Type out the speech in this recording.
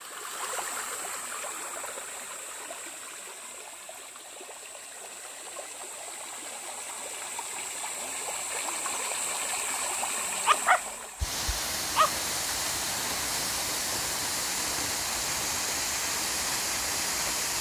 (no speech)